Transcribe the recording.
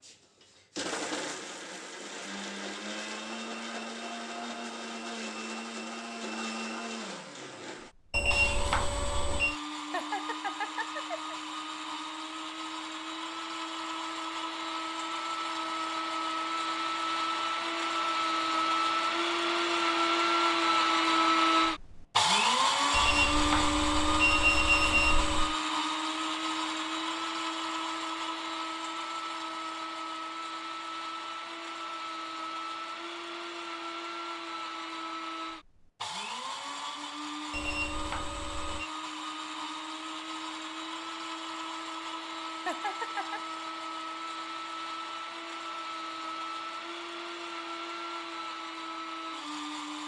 (no speech)